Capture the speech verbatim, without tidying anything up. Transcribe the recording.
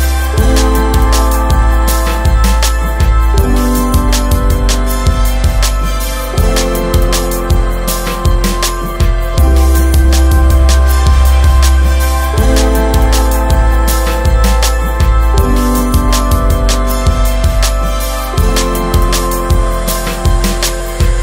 (no speech)